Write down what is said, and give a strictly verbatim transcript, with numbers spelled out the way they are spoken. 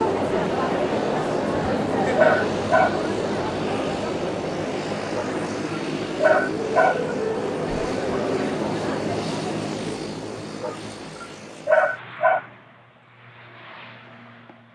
(no speech)